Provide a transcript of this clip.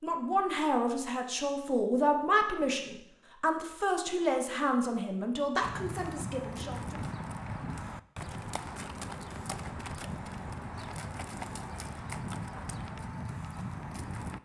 Not one hair of his head shall fall without my permission, and the first who lays hands on him until that consent is given shall...